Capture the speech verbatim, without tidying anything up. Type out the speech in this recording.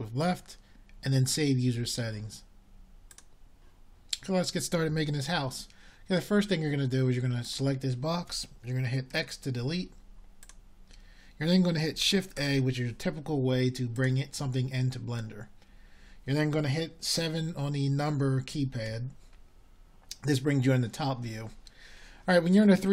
with left, and then save user settings. So let's get started making this house. Okay, the first thing you're going to do is you're going to select this box. You're going to hit X to delete. You're then going to hit Shift A, which is your typical way to bring it something into Blender. You're then going to hit seven on the number keypad. This brings you in the top view. All right, when you're in the three